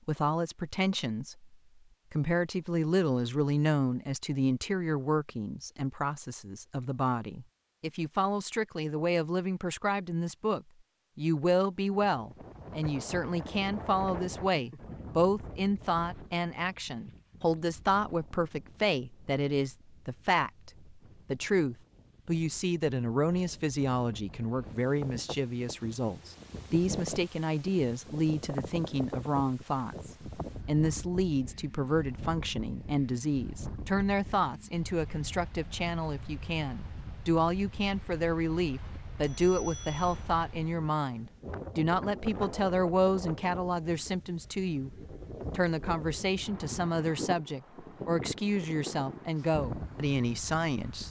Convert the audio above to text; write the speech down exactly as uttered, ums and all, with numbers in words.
with all its pretensions, comparatively little is really known as to the interior workings and processes of the body. If you follow strictly the way of living prescribed in this book, you will be well, and you certainly can follow this way, both in thought and action. Hold this thought with perfect faith that it is the fact, the truth. But you see that an erroneous physiology can work very mischievous results. These mistaken ideas lead to the thinking of wrong thoughts, and this leads to perverted functioning and disease. Turn their thoughts into a constructive channel if you can. Do all you can for their relief, but do it with the health thought in your mind. Do not let people tell their woes and catalog their symptoms to you. Turn the conversation to some other subject, or excuse yourself and go. Study any science